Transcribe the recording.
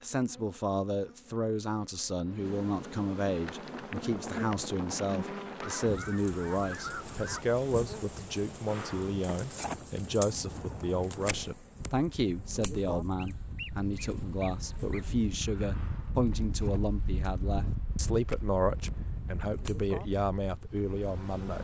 A sensible father throws out a son who will not come of age, and keeps the house to himself, but serves the noodle right. Pascal lives with the Duke Monteleone, and Joseph with the old Russia. "Thank you," said the old man, and he took the glass, but refused sugar, pointing to a lump he had left. Sleep at Norwich, and hope to be at Yarmouth early on Monday.